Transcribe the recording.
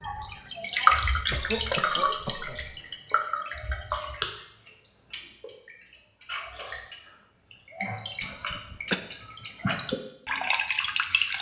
(no speech)